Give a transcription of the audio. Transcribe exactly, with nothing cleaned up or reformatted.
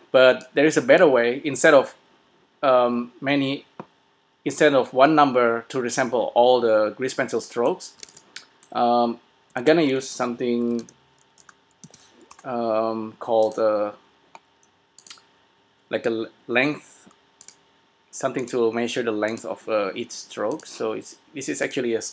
But there is a better way. Instead of um, many, instead of one number to resample all the grease pencil strokes, um, I'm gonna use something um, called uh, like a length, something to measure the length of uh, each stroke. So it's, this is actually a